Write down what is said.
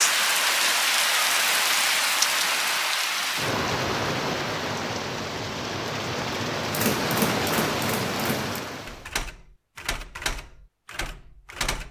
(no speech)